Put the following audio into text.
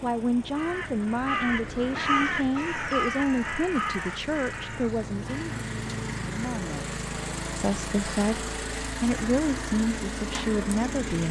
Why, when John's and my invitation came, it was only printed to the church. There wasn't any. Mama, Cecily said, and it really seems as if she would never be